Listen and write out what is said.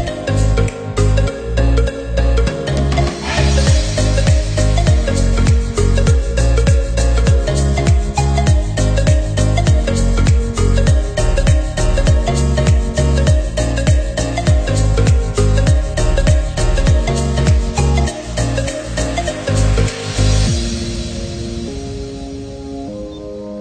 (no speech)